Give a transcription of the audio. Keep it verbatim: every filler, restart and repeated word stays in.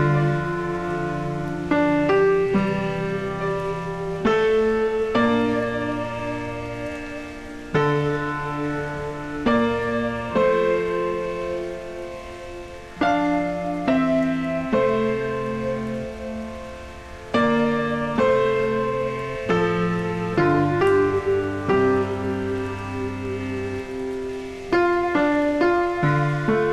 (no speech)